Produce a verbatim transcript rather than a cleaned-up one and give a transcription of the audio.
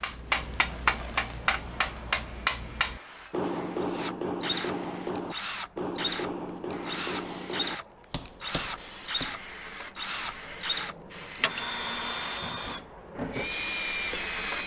(no speech)